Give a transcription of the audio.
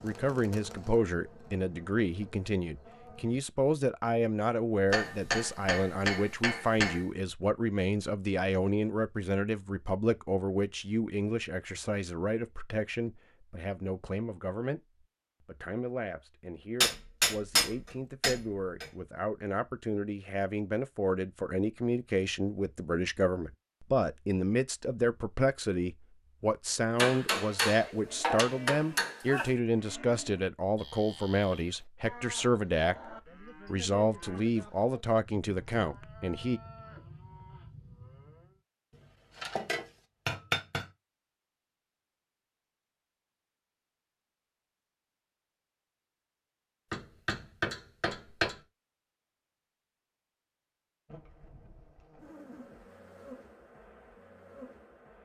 Recovering his composure in a degree, he continued, "Can you suppose that I am not aware that this island on which we find you is what remains of the Ionian representative republic over which you English exercise the right of protection but have no claim of government?" But time elapsed, and here was the 18th of February without an opportunity having been afforded for any communication with the British government. But in the midst of their perplexity, what sound was that which startled them? Irritated and disgusted at all the cold formalities, Hector Servadac resolved to leave all the talking to the Count, and he...